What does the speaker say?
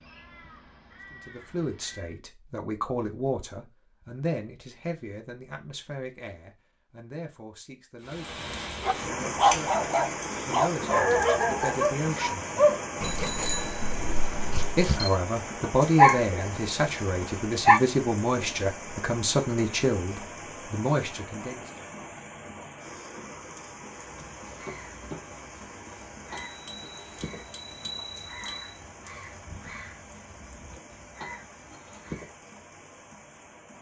into the fluid state that we call it water, and then it is heavier than the atmospheric air and therefore seeks the low point, the lowest point, the bed of the ocean. If, however, the body of air that is saturated with this invisible moisture becomes suddenly chilled, the moisture condenses.